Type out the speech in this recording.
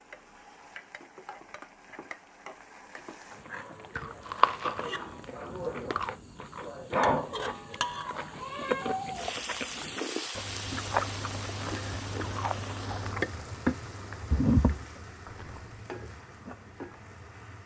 (no speech)